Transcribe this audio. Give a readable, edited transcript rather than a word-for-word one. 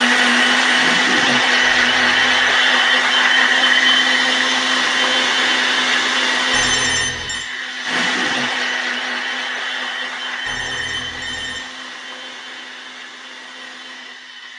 (no speech)